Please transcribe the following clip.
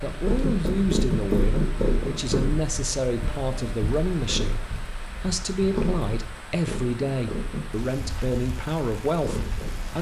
are all used in the wheel, which is a necessary part of the running machine, has to be applied every day. The rent-burning power of wealth